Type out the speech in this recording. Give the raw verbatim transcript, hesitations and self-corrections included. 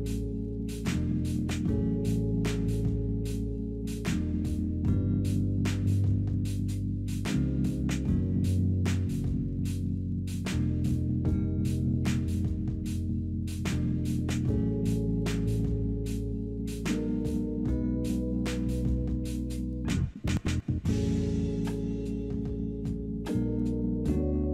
(no speech)